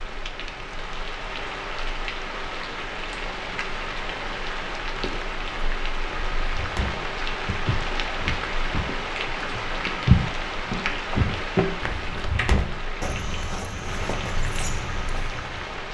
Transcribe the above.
(no speech)